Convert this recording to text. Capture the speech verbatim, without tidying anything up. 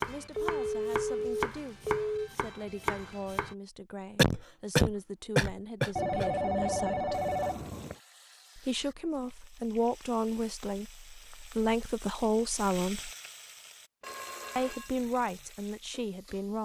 Mister Palliser has something to do, said Lady Glencora to Mister Grey, as soon as the two men had disappeared from her sight. He shook him off and walked on whistling the length of the whole salon. They had been right and that she had been wrong.